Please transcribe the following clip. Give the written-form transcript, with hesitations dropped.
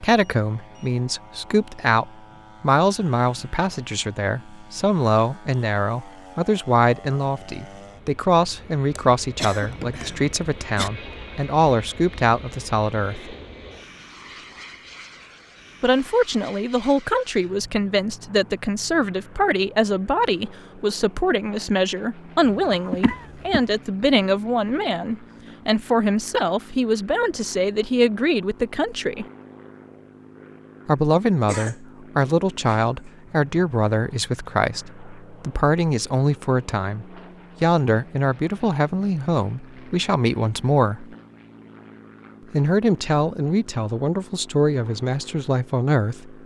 Catacomb means scooped out. Miles and miles of passages are there, some low and narrow, others wide and lofty. They cross and recross each other like the streets of a town, and all are scooped out of the solid earth. But unfortunately, the whole country was convinced that the Conservative Party as a body was supporting this measure, unwillingly, and at the bidding of one man. And for himself, he was bound to say that he agreed with the country. Our beloved mother, our little child, our dear brother is with Christ. The parting is only for a time. Yonder, in our beautiful heavenly home, we shall meet once more. And heard him tell and retell the wonderful story of his Master's life on earth,